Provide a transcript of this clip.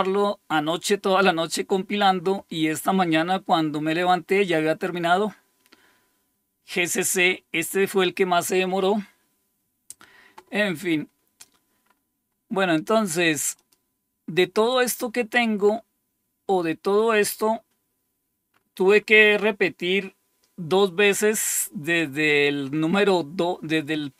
anoche, toda la noche compilando, y esta mañana cuando me levanté ya había terminado. GCC, este fue el que más se demoró. En fin. Bueno, entonces, de todo esto que tengo, o de todo esto, tuve que repetir 2 veces desde el número 2, desde el